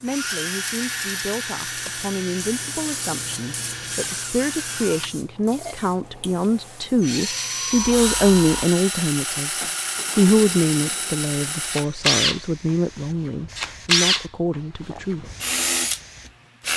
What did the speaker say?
Mentally, he seems to be built up upon an invincible assumption that the spirit of creation cannot count beyond 2, who deals only in alternatives. He who would name it the lay of the 4 sorrows would name it wrongly, and not according to the truth.